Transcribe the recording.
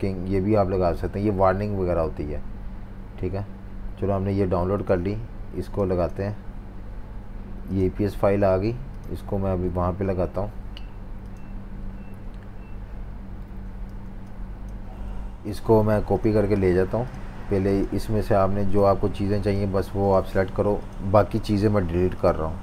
King, ये भी आप लगा सकते हैं, ये वार्निंग वगैरह होती है, ठीक है। चलो हमने ये डाउनलोड कर ली, इसको लगाते हैं, ये APS फाइल आ गई, इसको मैं अभी वहाँ पे लगाता हूँ, इसको मैं कॉपी करके ले जाता हूँ। पहले इसमें से आपने जो आपको चीज़ें चाहिए बस वो आप सेलेक्ट करो, बाकी चीज़ें मैं डिलीट कर रहा हूँ।